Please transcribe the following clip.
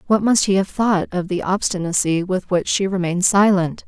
What must he have thought of the obstinacy with which she remained silent?